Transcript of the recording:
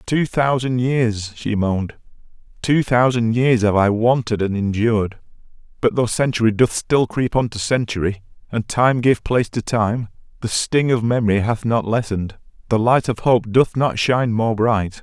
2,000 years, she moaned. 2,000 years have I wanted and endured. But though century doth still creep on to century, and time give place to time, the sting of memory hath not lessened, the light of hope doth not shine more bright.